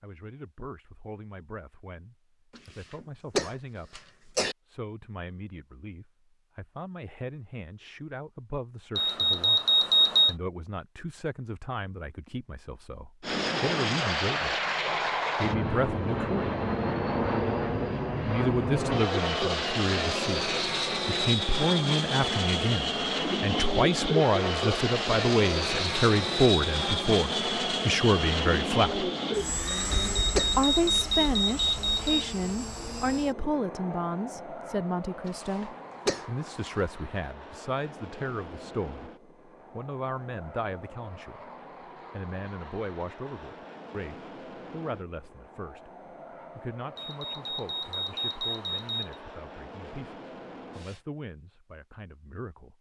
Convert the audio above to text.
I was ready to burst with holding my breath when, as I felt myself rising up, so to my immediate relief, I found my head and hands shoot out above the surface of the water. And though it was not 2 seconds of time that I could keep myself so, it relieved me greatly, gave me breath and new courage. Neither would this deliver me from the fury of the sea. It came pouring in after me again, and twice more I was lifted up by the waves and carried forward as before, the shore being very flat. "Are they Spanish, Haitian, or Neapolitan bonds?" said Monte Cristo. In this distress we had, besides the terror of the storm, one of our men died of the calenture, and a man and a boy washed overboard, brave, though rather less than at first. We could not so much as hope to have the ship hold many minutes without breaking to pieces, unless the winds, by a kind of miracle,